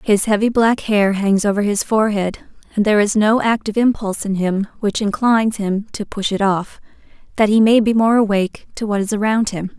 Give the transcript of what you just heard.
His heavy black hair hangs over his forehead, and there is no active impulse in him which inclines him to push it off, that he may be more awake to what is around him.